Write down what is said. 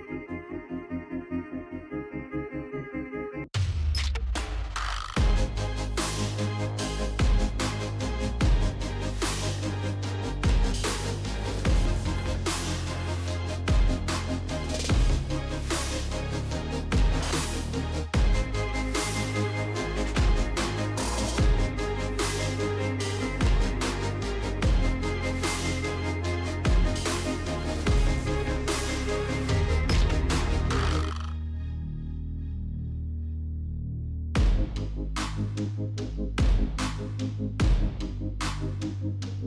(no speech)